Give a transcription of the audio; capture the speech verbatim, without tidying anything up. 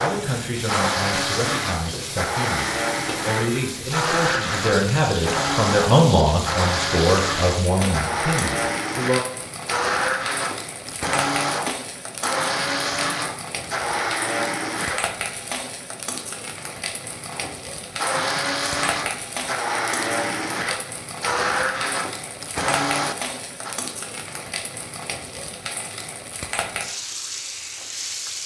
Other countries are not trying to recognize that human, or release any portion of their inhabitants from their own laws on the score of Mormon activity.